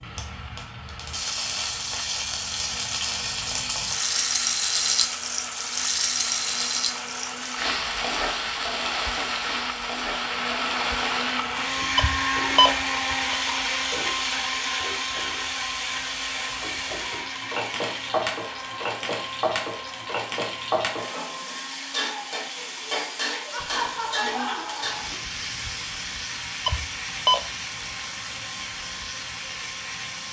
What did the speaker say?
(no speech)